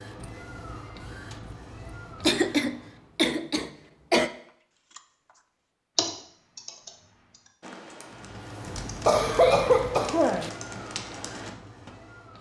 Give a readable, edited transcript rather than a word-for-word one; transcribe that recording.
(no speech)